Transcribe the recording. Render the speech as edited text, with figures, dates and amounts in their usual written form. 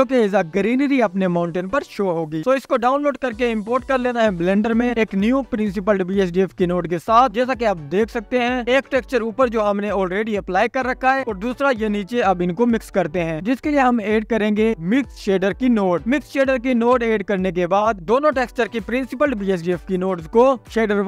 क्योंकि ग्रीनरी अपने माउंटेन पर शो होगी। तो इसको डाउनलोड करके इंपोर्ट कर लेना है ब्लेंडर में एक न्यू प्रिंसिपल BSDF की नोड के साथ। जैसा कि आप देख सकते हैं एक टेक्सचर ऊपर जो हमने ऑलरेडी अप्लाई कर रखा है और दूसरा ये नीचे। अब इनको मिक्स करते हैं, जिसके लिए हम ऐड करेंगे मिक्स शेडर की नोड। मिक्स शेडर की नोड ऐड करने के बाद दोनों टेक्सचर की प्रिंसिपल BSDF की नोड्स को शेडर